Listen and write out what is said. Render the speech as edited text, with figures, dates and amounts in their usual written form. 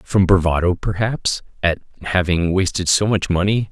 from bravado perhaps, at having wasted so much money